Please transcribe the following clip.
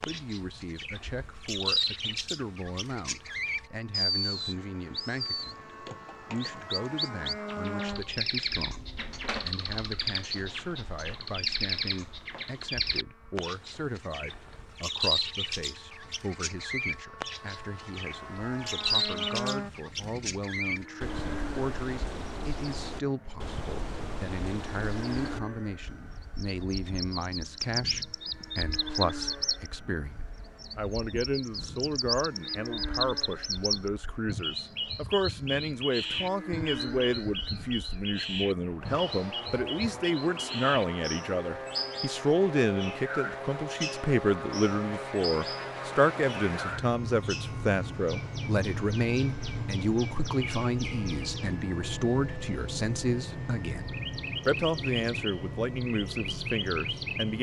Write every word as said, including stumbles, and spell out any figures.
could you receive a check for a considerable amount and have no convenient bank account, you should go to the bank on which the check is drawn and have the cashier certify it by stamping accepted or certified across the face over his signature. After he has learned the proper guard for all the well-known tricks and forgeries, it is still possible that an entirely new combination may leave him minus cash and plus experience. I want to get into the Solar Guard and handle the power push in one of those cruisers. Of course, Manning's way of talking is a way that would confuse the Venusian more than it would help him, but at least they weren't snarling at each other. He strolled in and kicked at the crumpled sheets of paper that littered the floor, stark evidence of Tom's efforts with Astro. Let it remain, and you will quickly find ease and be restored to your senses again. Reptile the answer with lightning moves of his fingers and began